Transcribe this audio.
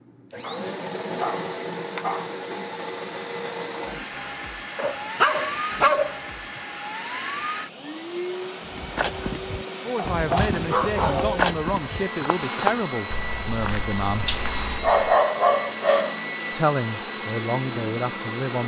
Oh, if I have made a mistake and gotten on the wrong ship, it will be terrible, murmured the man, telling how long they would have to live on